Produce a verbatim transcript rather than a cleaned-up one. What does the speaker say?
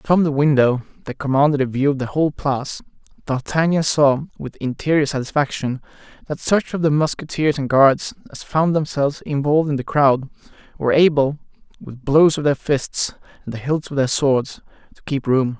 From the window that commanded a view of the whole place, D'Artagnan saw, with interior satisfaction, that such of the musketeers and guards as found themselves involved in the crowd were able, with blows of their fists and the hilts of their swords, to keep room.